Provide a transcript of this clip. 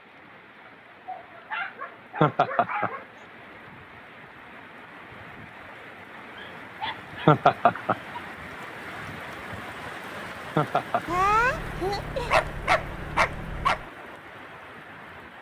Huh?